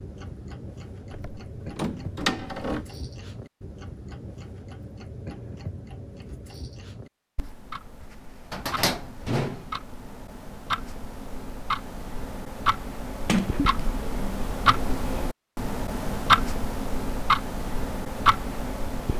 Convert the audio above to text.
(no speech)